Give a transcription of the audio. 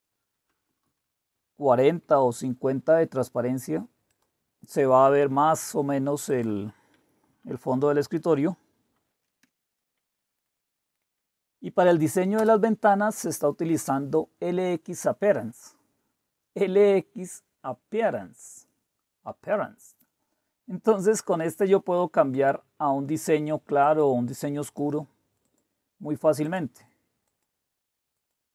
40 o 50 de transparencia, se va a ver más o menos el fondo del escritorio. Y para el diseño de las ventanas se está utilizando LX Appearance. LX Appearance. Entonces con este yo puedo cambiar a un diseño claro o un diseño oscuro muy fácilmente.